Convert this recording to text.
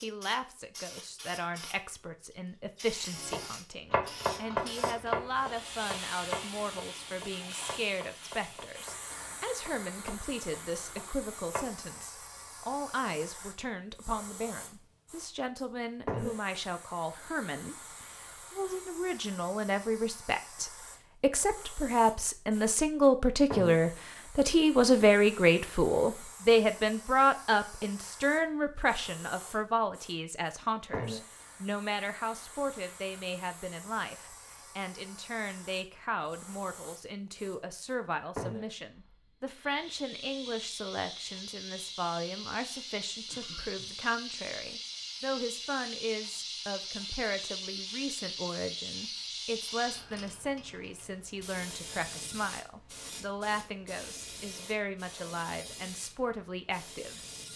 He laughs at ghosts that aren't experts in efficiency hunting, and he has a lot of fun out of mortals for being scared of specters. As Herman completed this equivocal sentence, all eyes were turned upon the Baron. This gentleman, whom I shall call Herman, was an original in every respect, except perhaps in the single particular that he was a very great fool. They had been brought up in stern repression of frivolities as haunters, no matter how sportive they may have been in life, and in turn they cowed mortals into a servile submission. The French and English selections in this volume are sufficient to prove the contrary. Though his fun is of comparatively recent origin, it's less than a century since he learned to crack a smile. The laughing ghost is very much alive and sportively active.